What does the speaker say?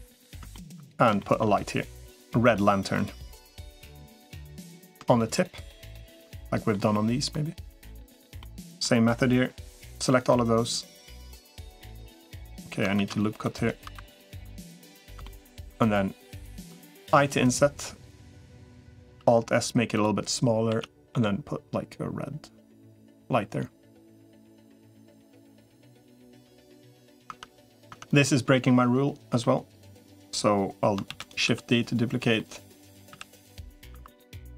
and put a light here, a red lantern on the tip, like we've done on these maybe. Same method here, select all of those. Okay, I need to loop cut here. And then I to inset, Alt S, make it a little bit smaller, and then put like a red light there. This is breaking my rule as well. So I'll Shift D to duplicate,